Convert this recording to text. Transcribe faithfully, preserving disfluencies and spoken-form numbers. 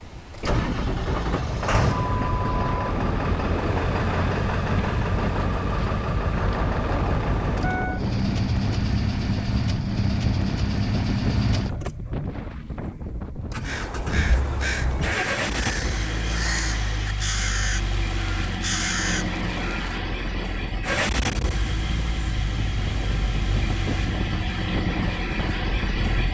(no speech)